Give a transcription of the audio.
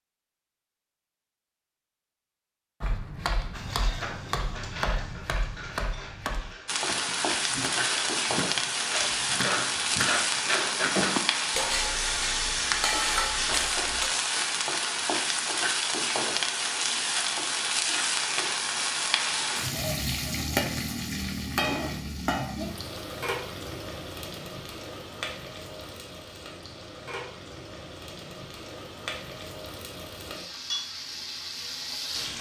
(no speech)